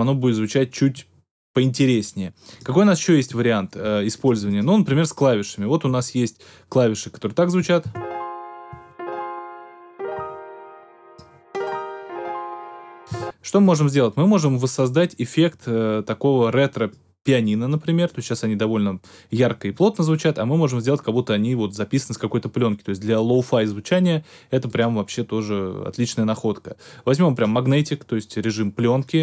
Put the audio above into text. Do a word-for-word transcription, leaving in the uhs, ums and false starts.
оно будет звучать чуть поинтереснее. Какой у нас еще есть вариант э, использования? Ну, например, с клавишами. Вот у нас есть клавиши, которые так звучат. Что мы можем сделать? Мы можем воссоздать эффект э, такого ретро-пианино, например. То есть сейчас они довольно ярко и плотно звучат, а мы можем сделать, как будто они вот записаны с какой-то пленки. То есть для лоу-фай звучания это прям вообще тоже отличная находка. Возьмем прям магнетик, то есть режим пленки.